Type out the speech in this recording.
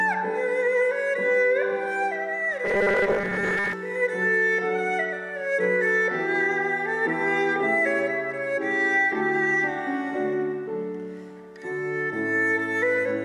(no speech)